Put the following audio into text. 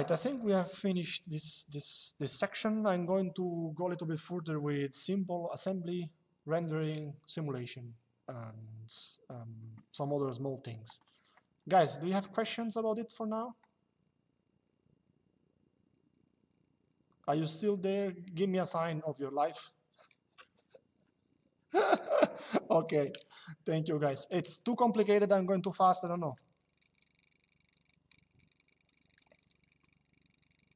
I think we have finished this section. I'm going to go a little bit further with simple assembly, rendering, simulation, and some other small things. Guys, do you have questions about it for now? Are you still there? Give me a sign of your life. Okay, thank you guys. It's too complicated, I'm going too fast, I don't know.